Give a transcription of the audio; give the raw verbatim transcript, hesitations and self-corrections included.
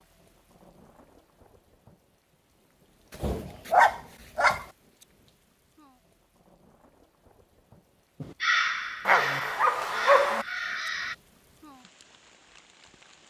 (no speech)